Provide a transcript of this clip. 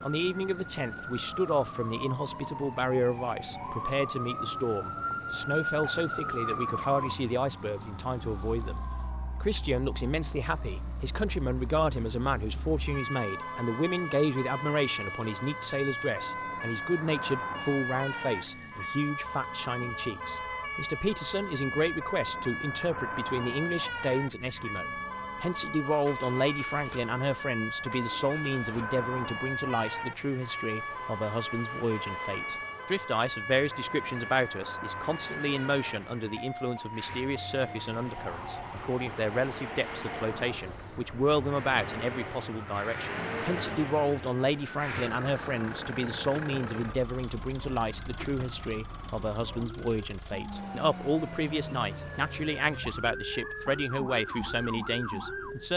On the evening of the 10th, we stood off from the inhospitable barrier of ice, prepared to meet the storm. Snow fell so thickly that we could hardly see the icebergs in time to avoid them. Christian looks immensely happy. His countrymen regard him as a man whose fortune is made, and the women gaze with admiration upon his neat sailor's dress, and his good-natured, full, round face, and huge, fat, shining cheeks. Mr. Peterson is in great request to interpret between the English, Danes, and Eskimo. Hence it devolved on Lady Franklin and her friends to be the sole means of endeavouring to bring to light the true history of her husband's voyage and fate. Drift ice of various descriptions about us is constantly in motion under the influence of mysterious surface and undercurrents, according to their relative depths of flotation, which whirl them about in every possible direction. Hence it devolved on Lady Franklin and her friends to be the sole means of endeavouring to bring to light the true history of her husband's voyage and fate. Up all the previous night, naturally anxious about the ship threading her way through so many dangers, and